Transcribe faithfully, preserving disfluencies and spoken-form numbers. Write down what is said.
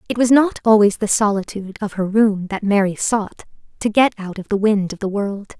It was not always the solitude of her room that Mary sought, to get out of the wind of the world.